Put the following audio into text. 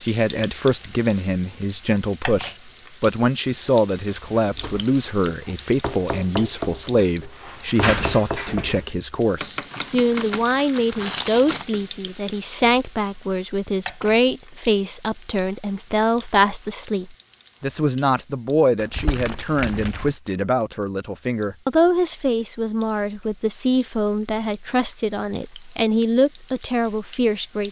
She had at first given him his gentle push, but when she saw that his collapse would lose her a faithful and useful slave, she had sought to check his course. Soon the wine made him so sleepy that he sank backwards with his great face upturned and fell fast asleep. This was not the boy that she had turned and twisted about her little finger. Although his face was marred with the sea foam that had crusted on it, and he looked a terrible fierce great